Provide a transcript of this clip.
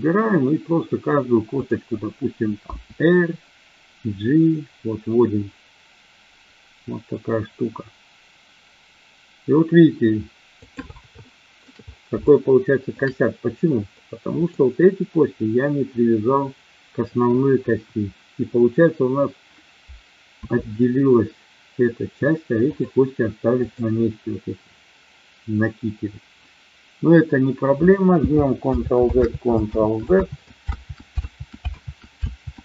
Убираем и просто каждую косточку, допустим, R, G, вот вводим. Вот такая штука. И вот видите, какой получается косяк. Почему? Потому что вот эти кости я не привязал к основной кости. И получается у нас отделилась эта часть, а эти кости остались на месте, вот эти, на китере. Но это не проблема. Жмем Ctrl-Z, Ctrl-Z.